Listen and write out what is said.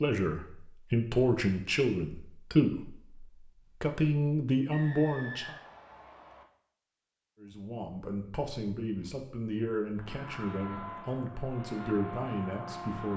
pleasure in torturing children, too. Cutting the unborn child womb and tossing babies up in the air and catching them on the points of their bayonets before